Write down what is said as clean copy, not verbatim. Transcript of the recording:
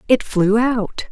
It flew out.